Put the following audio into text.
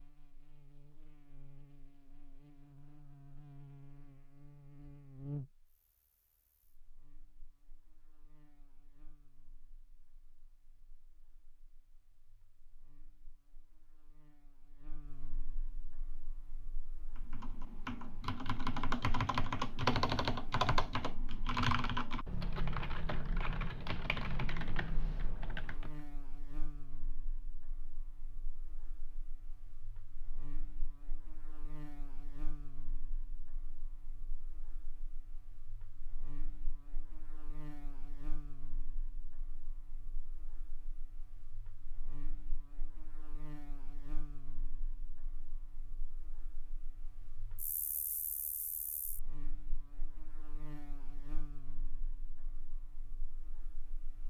(no speech)